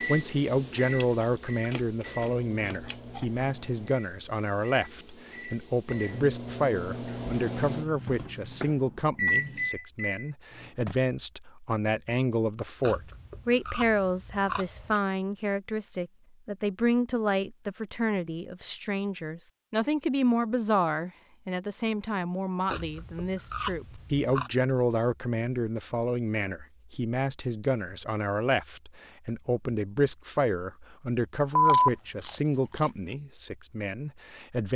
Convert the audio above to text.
Whence he outgeneraled our commander in the following manner. He massed his gunners on our left, and opened a brisk fire, under cover of which a single company (6 men) advanced on that angle of the fort. Great perils have this fine characteristic, that they bring to light the fraternity of strangers. Nothing could be more bizarre, and at the same time more motley, than this troop. He outgeneraled our commander in the following manner. He massed his gunners on our left, and opened a brisk fire, under cover of which a single company (6 men) advanced